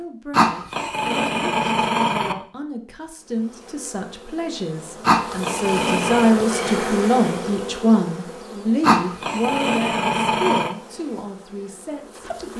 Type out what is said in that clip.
so brave, unaccustomed to such pleasures, and so desirous to prolong each one. Leave while there are still 2 or 3 sets